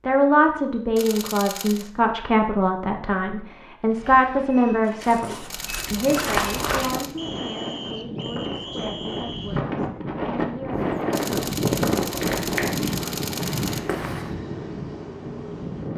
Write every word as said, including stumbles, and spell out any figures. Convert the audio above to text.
There were lots of debating clubs in the Scotch capital at that time, and Scott was a member of several. In his day, he always made